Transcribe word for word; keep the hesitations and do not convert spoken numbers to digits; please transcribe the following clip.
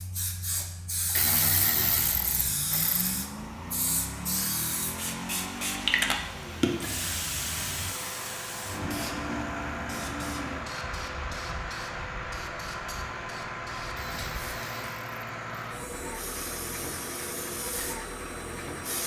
(no speech)